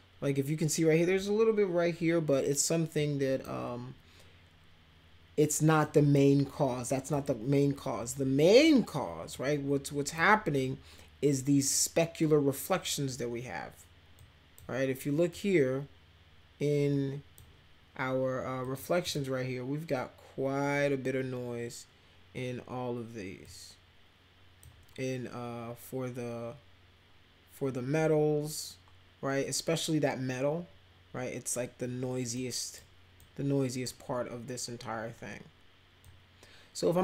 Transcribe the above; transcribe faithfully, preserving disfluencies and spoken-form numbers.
Like if you can see right here, there's a little bit right here, but it's something that um, it's not the main cause. That's not the main cause. The main cause, right? What's what's happening is these specular reflections that we have. All right, if you look here in our uh, reflections right here, we've got quite a bit of noise in all of these. In uh, for the for the metals, right? Especially that metal, right? It's like the noisiest, the noisiest part of this entire thing. So if I'm